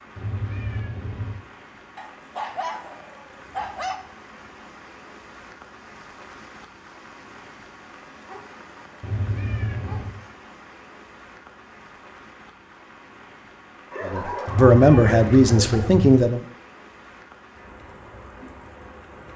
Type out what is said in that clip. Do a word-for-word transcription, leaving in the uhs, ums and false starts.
However, a member had reasons for thinking that a